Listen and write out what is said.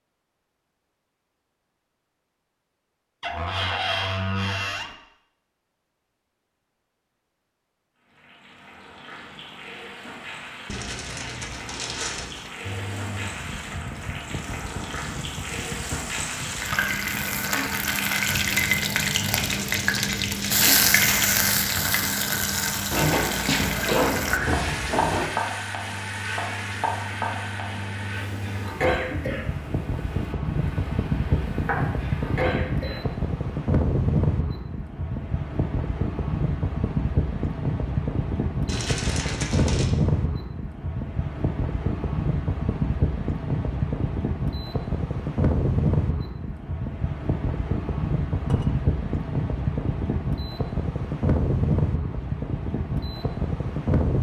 (no speech)